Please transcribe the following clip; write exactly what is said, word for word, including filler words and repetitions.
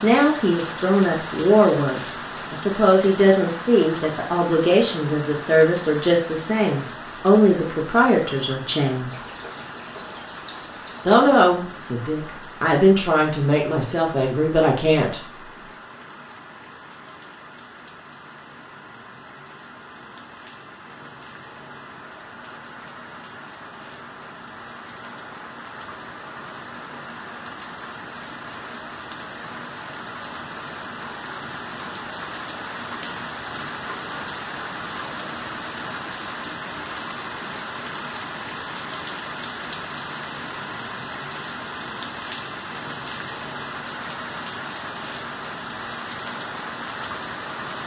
Now he's thrown up war work. I suppose he doesn't see that the obligations of the service are just the same, only the proprietors are changed. No, no, said Dick. I've been trying to make myself angry, but I can't.